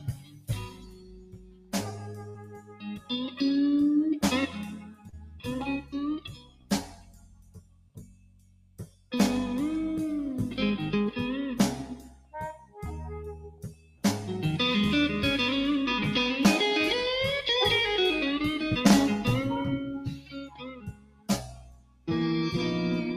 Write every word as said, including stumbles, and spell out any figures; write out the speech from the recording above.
(no speech)